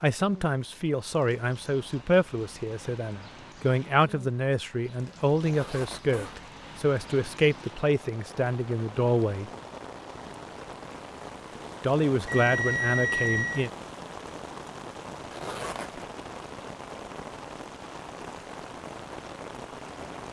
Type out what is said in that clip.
I sometimes feel sorry I'm so superfluous here, said Anna, going out of the nursery and holding up her skirt so as to escape the plaything standing in the doorway. Dolly was glad when Anna came in.